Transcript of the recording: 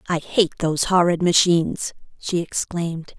"I hate those horrid machines," she exclaimed.